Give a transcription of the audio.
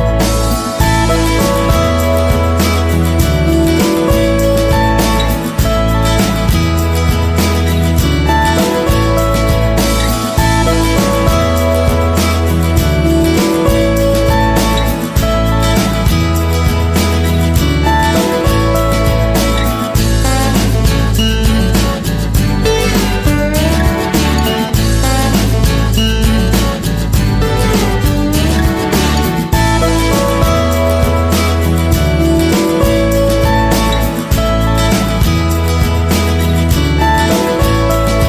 (no speech)